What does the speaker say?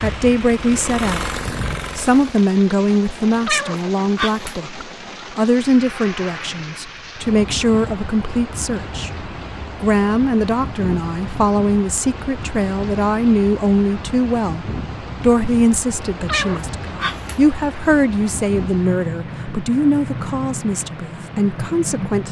At daybreak we set out, some of the men going with the master along Black Book, others in different directions, to make sure of a complete search. Graham and the doctor and I following the secret trail that I knew only too well. Dorothy insisted that she must go. "You have heard, you say, of the murder, but do you know the cause, Mr. Booth, and consequently